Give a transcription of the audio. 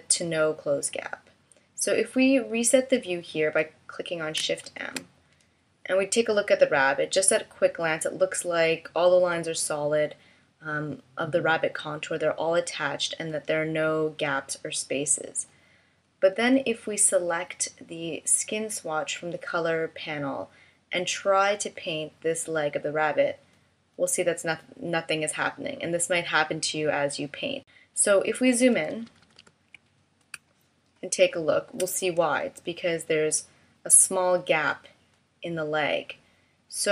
to no close gap. So if we reset the view here by clicking on Shift-M, and we take a look at the rabbit, just at a quick glance, it looks like all the lines are solid of the rabbit contour. They're all attached and that there are no gaps or spaces. But then if we select the skin swatch from the color panel and try to paint this leg of the rabbit, we'll see that's nothing is happening. And this might happen to you as you paint. So if we zoom in and take a look, we'll see why. It's because there's a small gap in the leg.